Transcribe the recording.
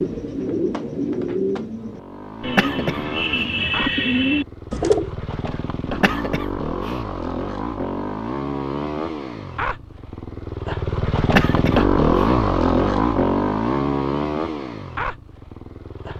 (no speech)